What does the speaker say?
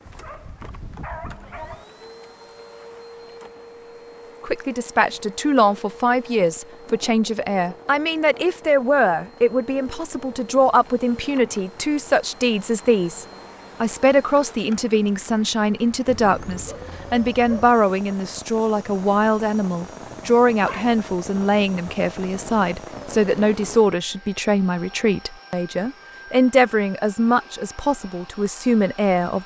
Quickly dispatched to Toulon for 5 years for change of air. I mean that if there were, it would be impossible to draw up with impunity 2 such deeds as these. I sped across the intervening sunshine into the darkness and began burrowing in the straw like a wild animal, drawing out handfuls and laying them carefully aside so that no disorder should betray my retreat. Major, endeavouring as much as possible to assume an air of